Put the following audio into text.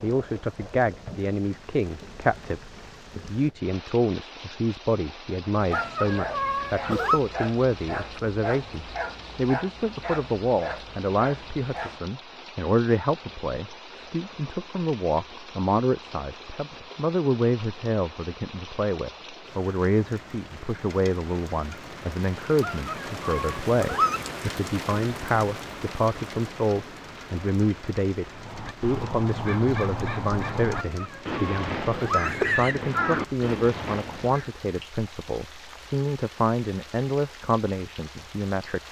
He also tried to gag the enemy's king captive, the beauty and tallness of whose body he admired so much that he thought him worthy of preservation. They were just at the foot of the wall, and Elias P. Hutcheson, in order to help the play, stooped and took from the walk a moderate-sized pebble. Mother would wave her tail for the kitten to play with, or would raise her feet and push away the little one as an encouragement to further play. But the divine power departed from Saul and removed to David, who, upon this removal of the divine spirit to him, began to prophesy. Try to construct the universe on a quantitative principle, seeming to find in endless combinations of geometric